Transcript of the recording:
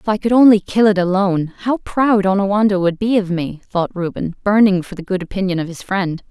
If I could only kill it alone, how proud Onawandah would be of me, thought Reuben, burning for the good opinion of his friend.